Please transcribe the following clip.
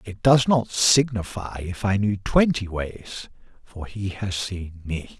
It does not signify if I knew 20 ways, for he has seen me.